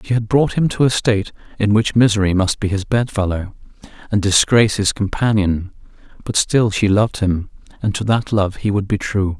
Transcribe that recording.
He had brought him to a state in which misery must be his bedfellow, and disgrace his companion, but still she loved him, and to that love he would be true.